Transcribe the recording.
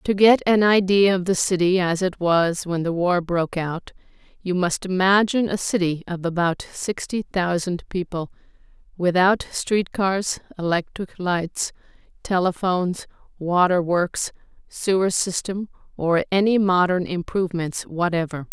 To get an idea of the city as it was when the war broke out, you must imagine a city of about 60,000 people, without streetcars, electric lights, telephones, waterworks, sewer system, or any modern improvements whatever.